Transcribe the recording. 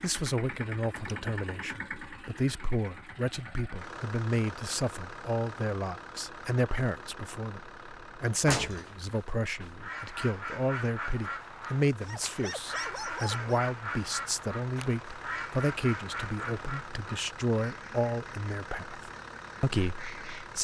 This was a wicked and awful determination, but these poor, wretched people had been made to suffer all their lives, and their parents before them, and centuries of oppression had killed all their pity, and made them as fierce as wild beasts that only wait for their cages to be opened to destroy all in their path. Okay,